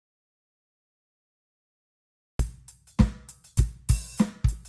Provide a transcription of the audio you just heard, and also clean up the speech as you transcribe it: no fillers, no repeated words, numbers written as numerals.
(no speech)